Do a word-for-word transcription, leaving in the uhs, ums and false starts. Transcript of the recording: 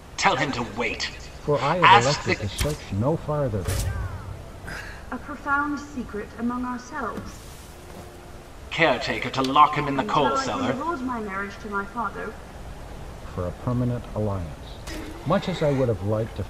Tell him to wait. For I have Ask elected the... to search no farther. A profound secret among ourselves. Caretaker to lock him in the coal cellar. I divulge my marriage to my father. For a permanent alliance. Much as I would have liked to